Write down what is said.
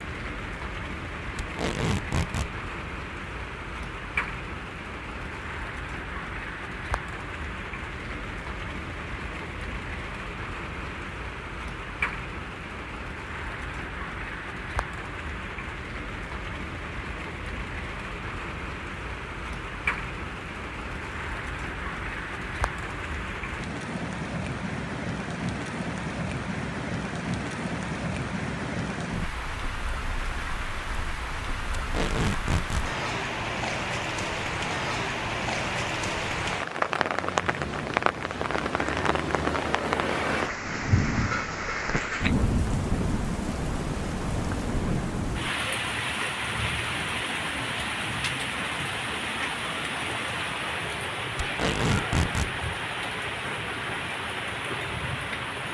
(no speech)